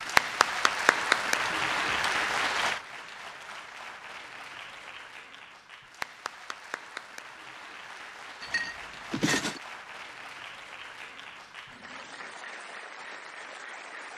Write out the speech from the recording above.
(no speech)